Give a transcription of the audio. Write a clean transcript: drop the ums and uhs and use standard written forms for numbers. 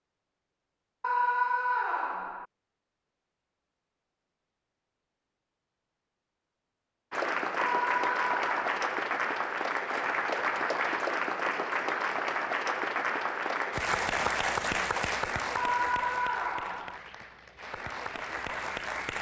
(no speech)